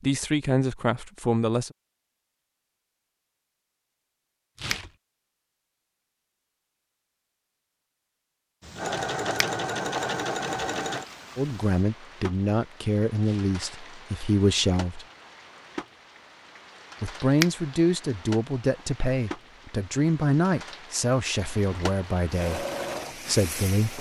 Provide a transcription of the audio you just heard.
These 3 kinds of craft form the lesson. Old Grammont did not care in the least if he was shelved. With brains reduced, a doable debt to pay, to dream by night, sell Sheffield ware by day, said Billy.